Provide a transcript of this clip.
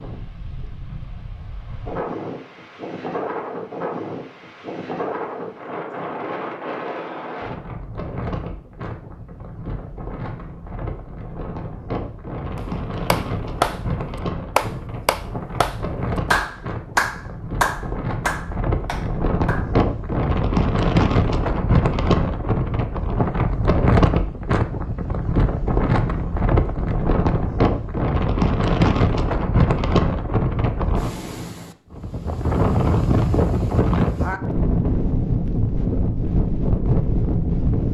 (no speech)